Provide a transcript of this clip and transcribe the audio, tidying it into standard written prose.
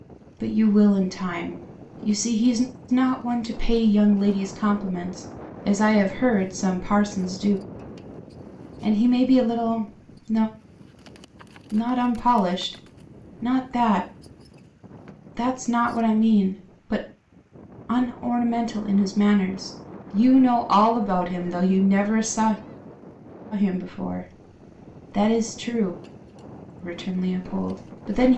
But you will in time. You see, he's not one to pay young ladies compliments, as I have heard some parsons do. And he may be a little, no, not unpolished. Not that. That's not what I mean, but unornamental in his manners. You know all about him, though you never saw him before. That is true, returned Leopold. But then